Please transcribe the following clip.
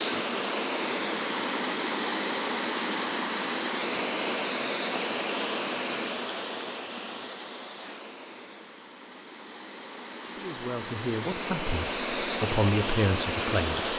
It is well to hear what happened upon the appearance of the claimant.